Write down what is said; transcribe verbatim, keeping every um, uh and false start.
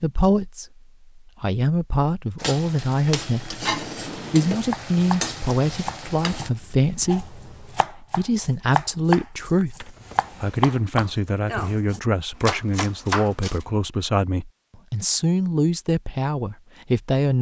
The poets, I am a part of all that I have met, is not a mere poetic flight of fancy, it is an absolute truth. I could even fancy that I could hear your dress brushing against the wallpaper close beside me. And soon lose their power if they are